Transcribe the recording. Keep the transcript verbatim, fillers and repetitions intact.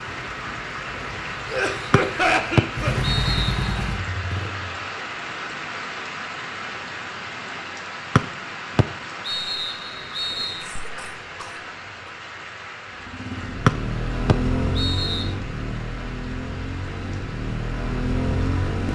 (no speech)